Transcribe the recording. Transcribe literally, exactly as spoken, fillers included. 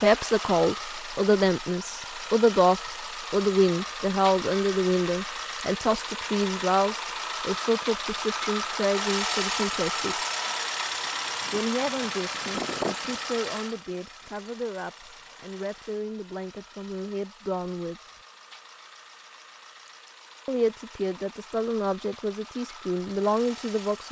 perhaps the cold, or the dampness, or the dark, or the wind that howled under the window and tossed the trees loud, or circled persistent, craving for the fantastic. When he had undressed her, he put her on the bed, covered her up, and wrapped her in the blanket from her head downwards. It appeared that the stolen object was a teaspoon belonging to the Vauxhall